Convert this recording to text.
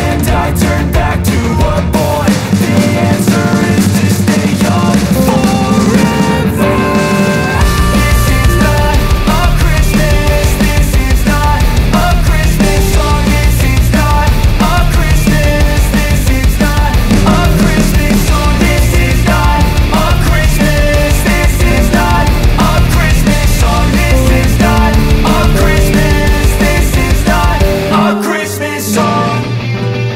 And I turn back to a boy. The answer is to stay young forever. This is not a Christmas. This is not a Christmas song. This is not a Christmas. This is not a Christmas song. This is not a Christmas. This is not a Christmas song. This is not a Christmas. This is not a Christmas song.